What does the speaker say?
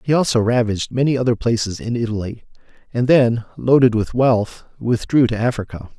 He also ravaged many other places in Italy, and then, loaded with wealth, withdrew to Africa.